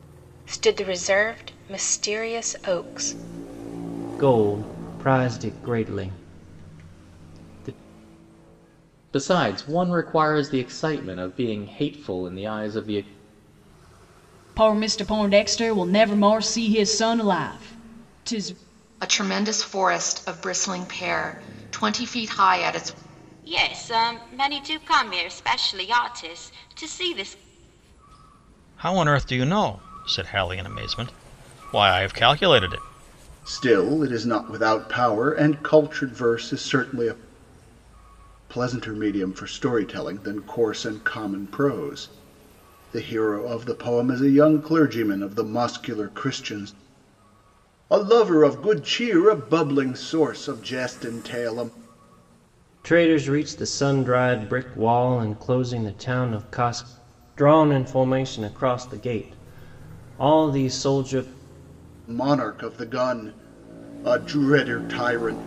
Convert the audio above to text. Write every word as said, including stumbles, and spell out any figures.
stood the reserved, mysterious oaks. Gold prized it greatly. The... Besides, one requires the excitement of being hateful in the eyes of the... Poor Mister Poindexter will never more see his son alive. 'Tis a tremendous forest of bristling pear, twenty feet high at its... Yes, um, many do come here, especially artists, to see this. How on earth do you know? Said Hallie in amazement. Why, I have calculated it. Still, it is not without power, and cultured verse is certainly a pleasanter medium for storytelling than coarse and common prose. The hero of the poem is a young clergyman of the muscular Christians, a lover of good cheer, a bubbling source of jest and tale. Traders reached the sun-dried brick wall enclosing the town of Cos, drawn in formation across the gate. All these soldier... monarch of the gun, a dreader tyrant,